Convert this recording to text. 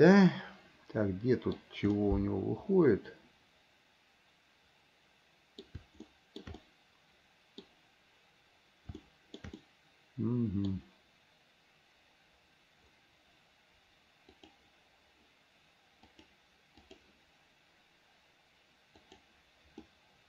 Да? Так, где тут чего у него выходит? Угу.